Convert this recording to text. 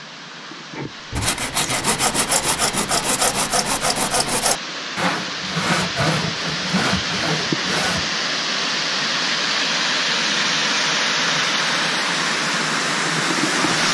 (no speech)